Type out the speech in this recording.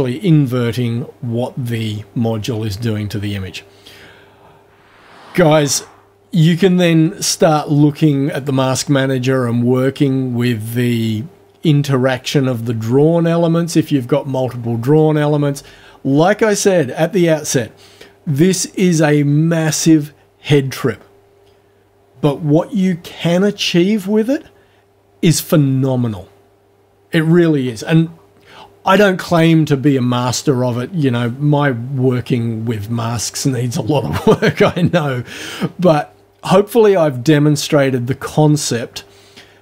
inverting what the module is doing to the image. Guys, you can then start looking at the Mask Manager and working with the interaction of the drawn elements if you've got multiple drawn elements. Like I said at the outset, this is a massive head trip, but what you can achieve with it is phenomenal. It really is. And I don't claim to be a master of it. You know, my working with masks needs a lot of work, I know, but hopefully I've demonstrated the concept